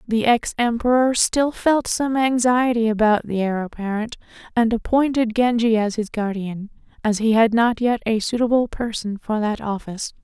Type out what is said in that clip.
The ex-emperor still felt some anxiety about the heir apparent, and appointed Genji as his guardian, as he had not yet a suitable person for that office.